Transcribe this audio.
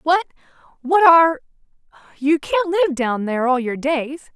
What are... You can't live down there all your days.